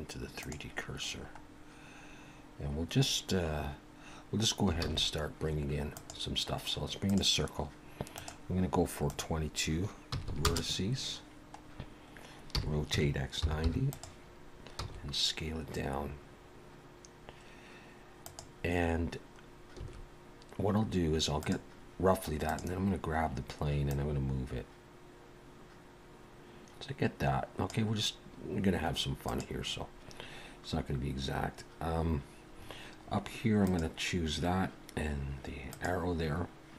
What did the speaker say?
into the 3D cursor, and we'll just go ahead and start bringing in some stuff. So let's bring in a circle. I'm going to go for 22 vertices, rotate X90, and scale it down. And what I'll do is I'll get roughly that, and then I'm going to grab the plane and I'm going to move it. So I get that. Okay, we're going to have some fun here, so it's not going to be exact. Up here I'm going to choose that and the arrow there.